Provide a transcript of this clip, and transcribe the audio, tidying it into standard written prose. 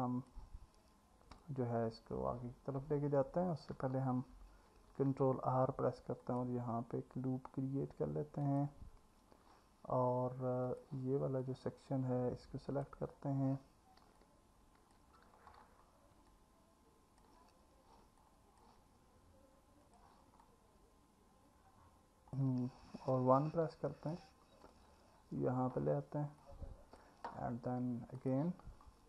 हम जो है इसको आगे की तरफ लेके जाते हैं। उससे पहले हम कंट्रोल R प्रेस करते हैं और यहाँ पे एक लूप क्रिएट कर लेते हैं और ये वाला जो सेक्शन है इसको सेलेक्ट करते हैं। और 1 प्रेस करते हैं, यहाँ पे ले आते हैं एंड देन अगेन